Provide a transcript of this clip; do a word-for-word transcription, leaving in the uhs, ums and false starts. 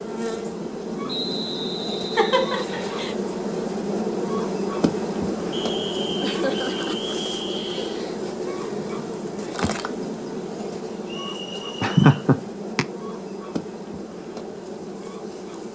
(no speech)